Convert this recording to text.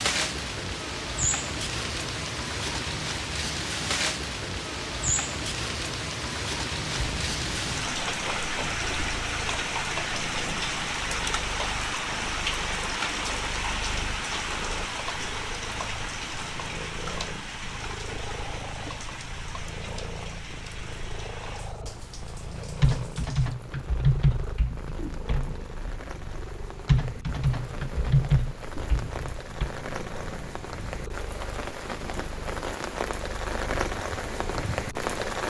(no speech)